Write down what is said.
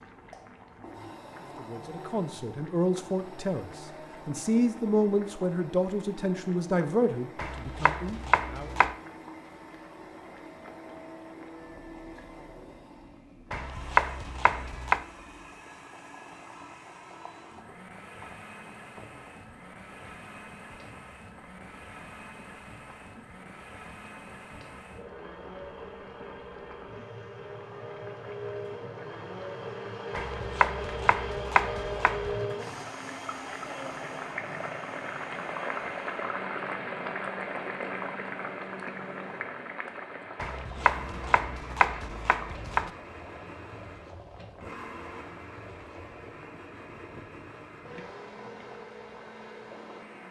Afterwards at a concert in Earl's Fort Terrace, and seized the moments when her daughter's attention was diverted to become